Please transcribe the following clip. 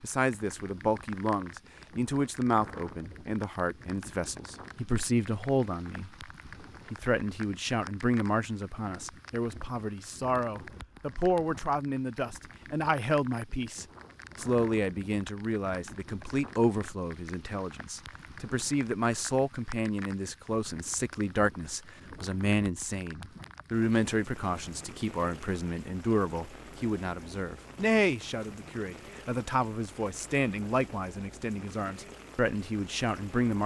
Besides this were the bulky lungs, into which the mouth opened, and the heart and its vessels. He perceived a hold on me. He threatened he would shout and bring the Martians upon us. There was poverty, sorrow. The poor were trodden in the dust, and I held my peace. Slowly I began to realize the complete overflow of his intelligence, to perceive that my sole companion in this close and sickly darkness was a man insane. The rudimentary precautions to keep our imprisonment endurable he would not observe. "Nay!" shouted the curate, at the top of his voice, standing likewise and extending his arms. Threatened he would shout and bring the